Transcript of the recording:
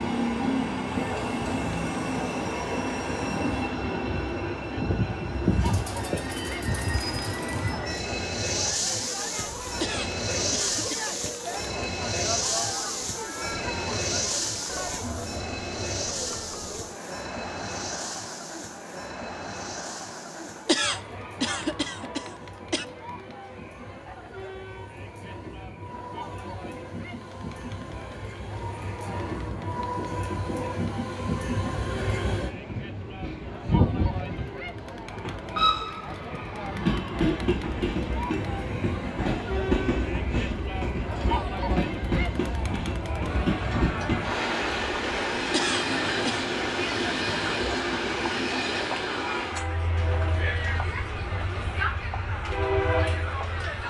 (no speech)